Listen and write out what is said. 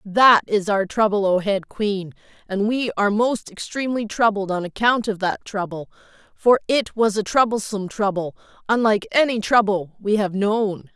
That is our trouble, O head queen, and we are most extremely troubled on account of that trouble, for it was a troublesome trouble, unlike any trouble we have known.